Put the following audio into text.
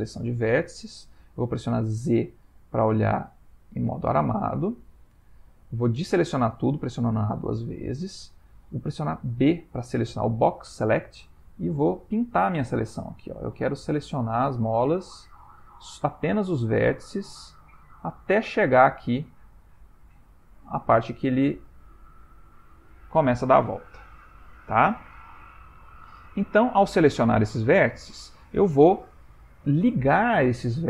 seleção de vértices, eu vou pressionar Z para olhar em modo aramado, vou desselecionar tudo pressionando A 2 vezes, vou pressionar B para selecionar o Box Select e vou pintar a minha seleção aqui. Ó. Eu quero selecionar as molas, apenas os vértices, até chegar aqui a parte que ele começa a dar a volta. Tá? Então, ao selecionar esses vértices, eu vou ligar esses vértices